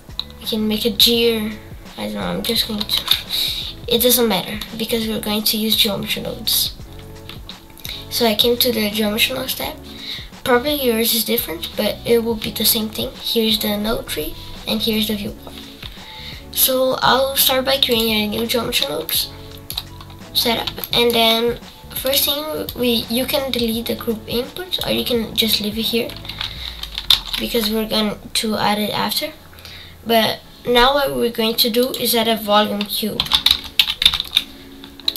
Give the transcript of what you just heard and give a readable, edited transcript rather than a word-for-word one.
we can make a gear. I don't know, I'm just going to, it doesn't matter because we're going to use geometry nodes. So I came to the geometry nodes tab. Probably yours is different, but it will be the same thing. Here's the node tree and here's the viewport. So I'll start by creating a new geometry nodes setup, and then first thing you can delete the group inputs, or you can just leave it here because we're going to add it after. But now what we're going to do is add a volume cube.